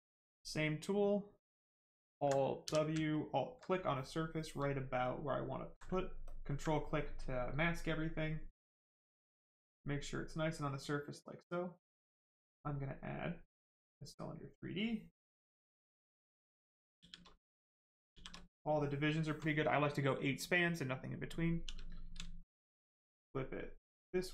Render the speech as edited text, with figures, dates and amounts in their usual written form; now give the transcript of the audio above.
Same tool, Alt-W, Alt-click on a surface right about where I want to put, Control-click to mask everything. Make sure it's nice and on the surface like so. I'm going to add a cylinder 3D. All the divisions are pretty good. I like to go 8 spans and nothing in between. Flip it this